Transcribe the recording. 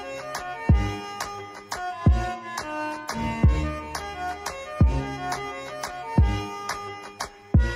(no speech)